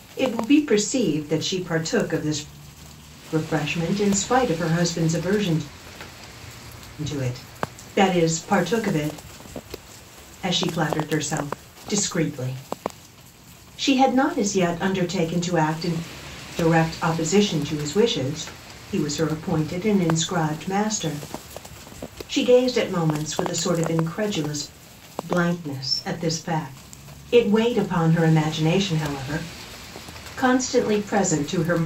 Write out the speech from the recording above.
It will be perceived that she partook of this refreshment in spite of her husband's aversion to it. That is, partook of it, as she flattered herself, discreetly. She had not as yet undertaken to act in direct opposition to his wishes. He was her appointed and inscribed master. She gazed at moments with a sort of incredulous blankness at this fact. It weighed upon her imagination, however, constantly present to her